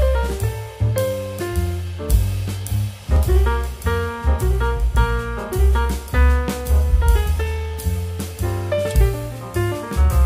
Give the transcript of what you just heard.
(no speech)